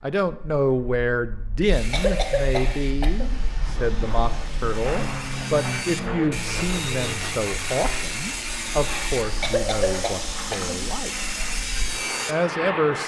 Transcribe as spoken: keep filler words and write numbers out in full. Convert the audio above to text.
I don't know where Din may be, said the Mock Turtle, but if you've seen them so often, of course you know what they're like. As ever